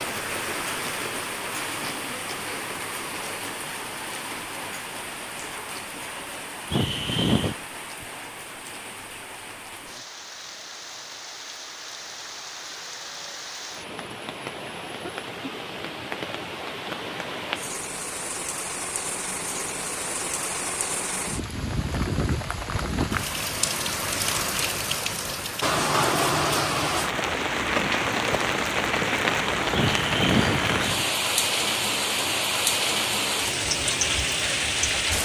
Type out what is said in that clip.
(no speech)